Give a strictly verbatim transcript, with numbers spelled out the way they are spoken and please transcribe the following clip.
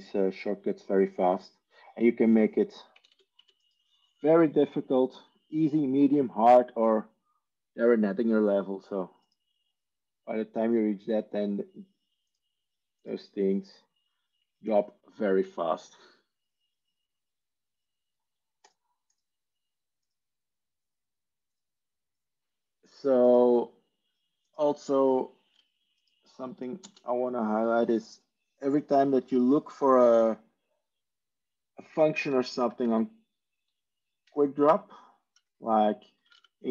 uh, shortcuts very fast. And you can make it very difficult, easy, medium, hard, or they're an Ettinger level. So by the time you reach that, then those things drop very fast. So also something I want to highlight is every time that you look for a, a function or something on Quick Drop, like